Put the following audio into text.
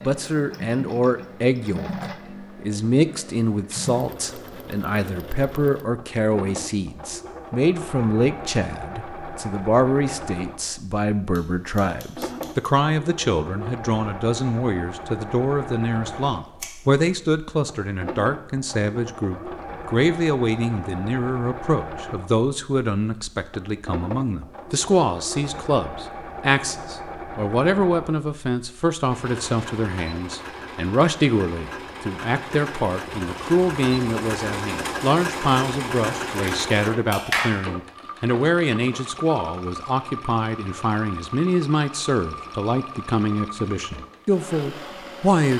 Butter and/or egg yolk is mixed in with salt and either pepper or caraway seeds, made from Lake Chad to the Barbary States by Berber tribes. The cry of the children had drawn a dozen warriors to the door of the nearest lock, where they stood clustered in a dark and savage group, gravely awaiting the nearer approach of those who had unexpectedly come among them. The squaws seized clubs, axes, or whatever weapon of offense first offered itself to their hands, and rushed eagerly to act their part in the cruel game that was at hand. Large piles of brush lay scattered about the clearing, and a wary and aged squaw was occupied in firing as many as might serve to light the coming exhibition. Skillful, wise